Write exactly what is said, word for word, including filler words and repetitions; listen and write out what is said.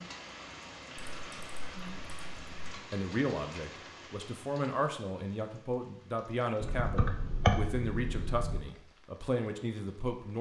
And the real object was to form an arsenal in Jacopo d'Appiano's capital, within the reach of Tuscany, a plan which neither the Pope nor